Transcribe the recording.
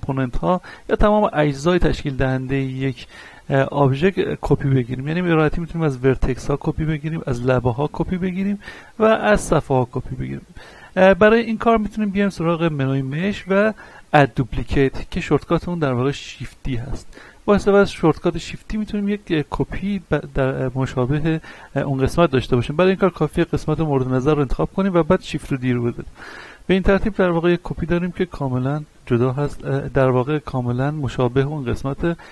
کامپوننت ها یا تمام اجزای تشکیل دهنده یک آبژکت کپی بگیریم. یعنی به راحتی میتونیم از ورتکس ها کپی بگیریم، از لبه ها کپی بگیریم و از صفحه ها کپی بگیریم. برای این کار میتونیم بیایم سراغ منوی مش و اد دوپلیکیت که شورتکات اون در واقع شیفتی هست. با استفاده از شورتکات شیفتی میتونیم یک کپی در مشابه اون قسمت داشته باشیم. برای این کار کافیه قسمت مورد نظر رو انتخاب کنیم و بعد شیفت رو دی رو بزنیم. به این ترتیب در واقع یک کپی داریم که کاملا جدا هست، در واقع کاملا مشابه اون قسمت